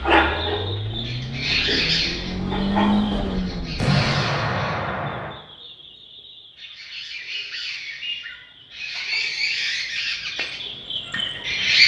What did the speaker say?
(no speech)